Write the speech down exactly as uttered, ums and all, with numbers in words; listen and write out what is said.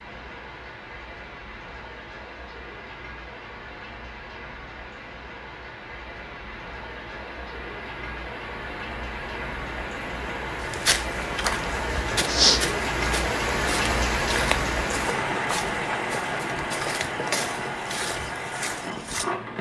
(no speech)